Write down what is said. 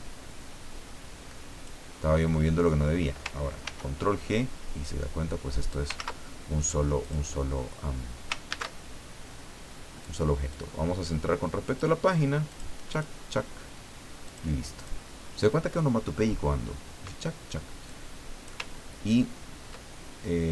Estaba yo moviendo lo que no debía. Ahora, control G, y se da cuenta, pues esto es un solo objeto. Vamos a centrar con respecto a la página. Chac, chac. Y listo. Se da cuenta que es onomatopéyico ando. Chac, chac. Y